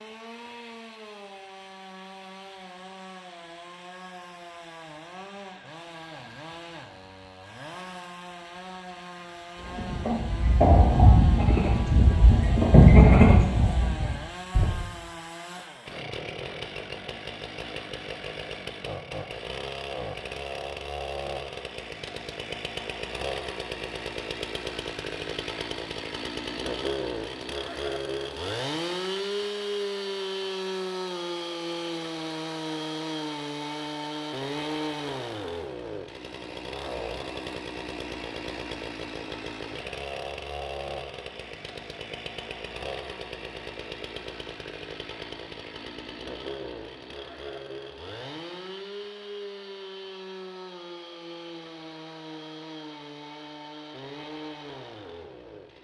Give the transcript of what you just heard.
(no speech)